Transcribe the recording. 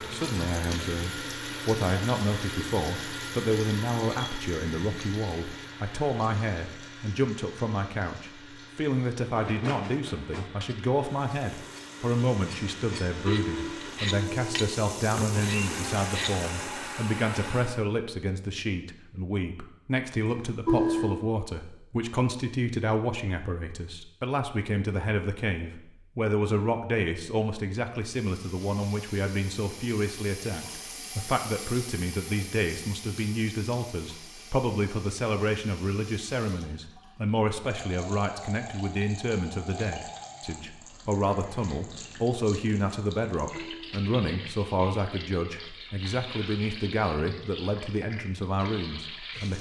Suddenly I observed, what I had not noticed before, that there was a narrow aperture in the rocky wall. I tore my hair and jumped up from my couch, feeling that if I did not do something, I should go off my head. For a moment she stood there brooding, and then cast herself down on her knees beside the form, and began to press her lips against the sheet and weep. Next he looked at the pots full of water, which constituted our washing apparatus. At last we came to the head of the cave, where there was a rock dais almost exactly similar to the one on which we had been so furiously attacked, a fact that proved to me that these dais must have been used as altars, probably for the celebration of religious ceremonies, and more especially of rites connected with the interment of the dead, or rather tunnel, also hewn out of the bedrock, and running, so far as I could judge, exactly beneath the gallery that led to the entrance of our rooms, and the